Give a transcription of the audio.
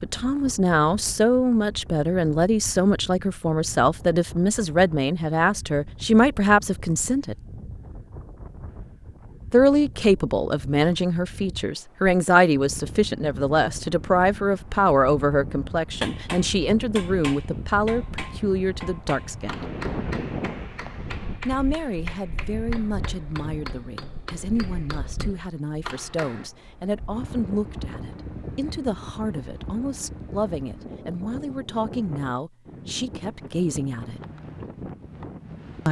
But Tom was now so much better and Letty so much like her former self that if Mrs. Redmayne had asked her, she might perhaps have consented. Thoroughly capable of managing her features, her anxiety was sufficient nevertheless to deprive her of power over her complexion, and she entered the room with the pallor peculiar to the dark-skinned. Now Mary had very much admired the ring, as anyone must who had an eye for stones, and had often looked at it, into the heart of it, almost loving it, and while they were talking now, she kept gazing at it.